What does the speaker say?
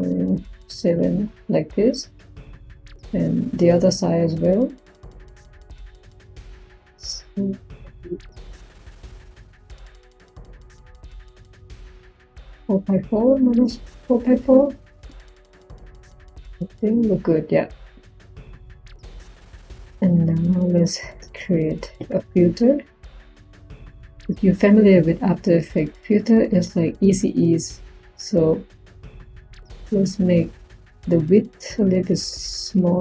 7 like this, and the other side as well. So -4 by 4 minus 4 by 4. I think we're good, yeah. And now let's create a filter. If you're familiar with After Effects, filter is like easy ease. So let's make the width a little bit smaller.